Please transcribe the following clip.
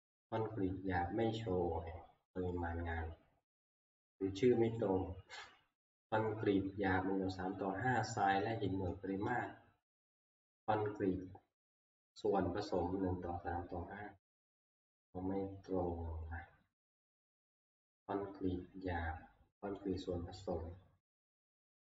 คอนกรีตหยาบไม่โชว์ปริมาณงานหรือชื่อไม่ตรงคอนกรีตหยาบ1:3:5ทรายและหินหน่วยปริมาตรคอนกรีตส่วนผสม1:3:5ก็ไม่ตรงนะคอนกรีตหยาบคอนกรีตส่วนผสม